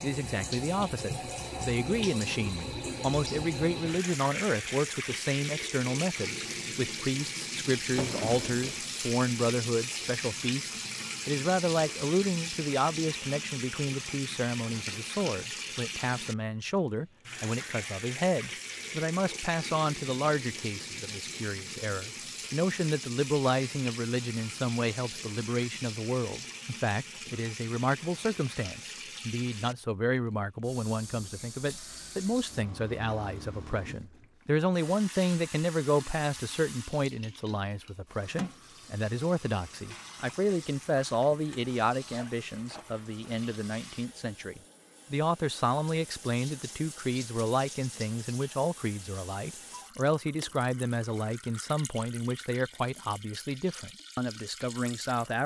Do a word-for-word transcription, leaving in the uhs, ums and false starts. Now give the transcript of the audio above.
It is exactly the opposite. They agree in machinery. Almost every great religion on earth works with the same external methods, with priests, scriptures, altars, sworn brotherhoods, special feasts. It is rather like alluding to the obvious connection between the two ceremonies of the sword, when it taps a man's shoulder and when it cuts off his head. But I must pass on to the larger cases of this curious error. The notion that the liberalizing of religion in some way helps the liberation of the world. In fact, it is a remarkable circumstance. Indeed, not so very remarkable when one comes to think of it, that most things are the allies of oppression. There is only one thing that can never go past a certain point in its alliance with oppression, and that is orthodoxy. I freely confess all the idiotic ambitions of the end of the nineteenth century. The author solemnly explained that the two creeds were alike in things in which all creeds are alike, or else he described them as alike in some point in which they are quite obviously different. Of discovering South Africa.